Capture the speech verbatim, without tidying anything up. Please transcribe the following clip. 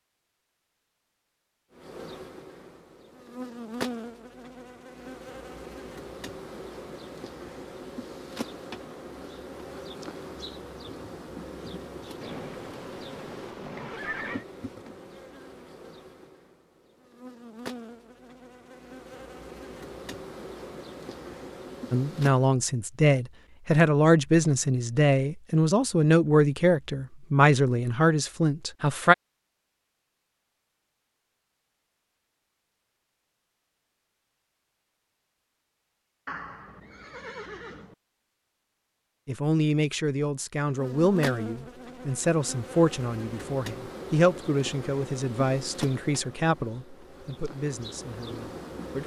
now long since dead, had had a large business in his day, and was also a noteworthy character, miserly and hard as flint. How frightened If only you make sure the old scoundrel will marry you, and settle some fortune on you beforehand. He helped Grushenka with his advice to increase her capital and put business in her will.